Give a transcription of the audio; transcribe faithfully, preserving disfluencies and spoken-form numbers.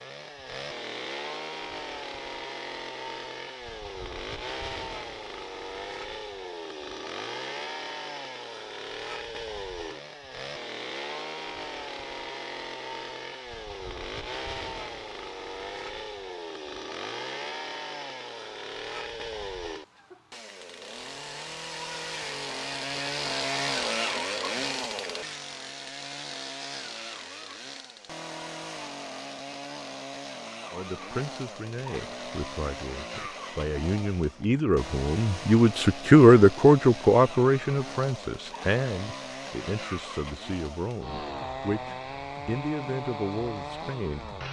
The Princess Renee, replied Walter. By a union with either of whom you would secure the cordial cooperation of Francis and the interests of the See of Rome, which, in the event of a war with Spain,